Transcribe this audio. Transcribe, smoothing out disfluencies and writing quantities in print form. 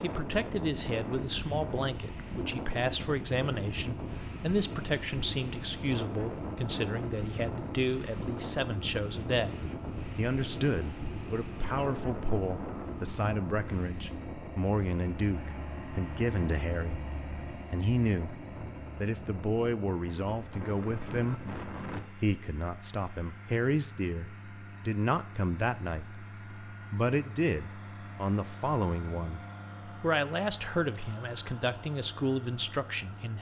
He protected his head with a small blanket, which he passed for examination, and this protection seemed excusable, considering that he had to do at least 7 shows a day. He understood what a powerful pull the sight of Breckinridge, Morgan, and Duke had given to Harry, and he knew that if the boy were resolved to go with them, he could not stop him. Harry's deer did not come that night, but it did on the following one, where I last heard of him as conducting a school of instruction in